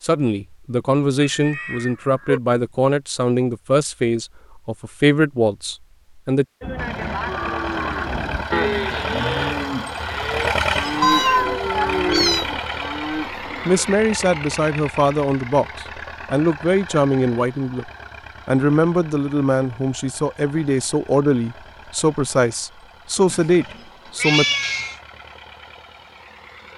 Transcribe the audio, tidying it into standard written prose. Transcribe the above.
Suddenly, the conversation was interrupted by the cornet sounding the first phase of a favorite waltz, and the Miss Mary sat beside her father on the box and looked very charming in white and blue, and remembered the little man whom she saw every day, so orderly, so precise, so sedate, so